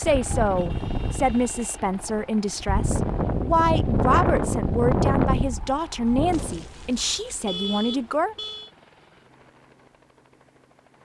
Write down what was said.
Say so, said Mrs. Spencer in distress. Why, Robert sent word down by his daughter Nancy, and she said you wanted a girl.